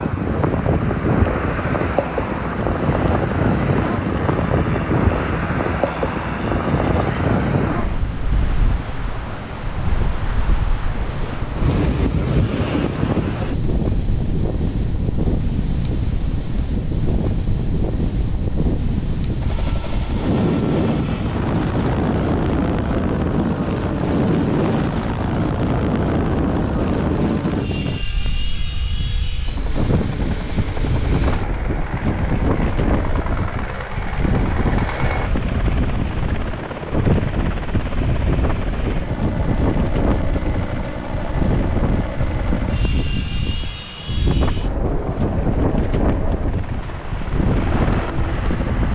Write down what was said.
(no speech)